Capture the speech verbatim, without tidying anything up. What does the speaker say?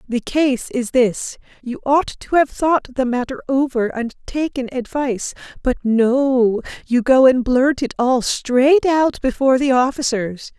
The case is this. You ought to have thought the matter over and taken advice, but no, you go and blurt it all straight out before the officers.